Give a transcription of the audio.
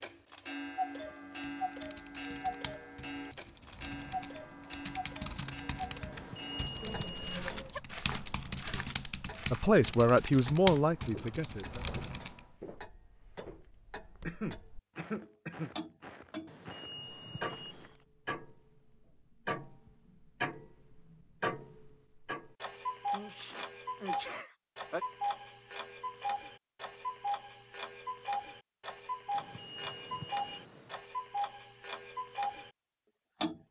A place whereat he was more likely to get it.